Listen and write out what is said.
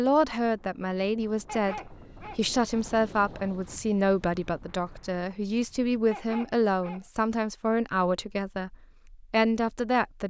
The Lord heard that my lady was dead. He shut himself up and would see nobody but the doctor, who used to be with him alone, sometimes for an hour together. And after that the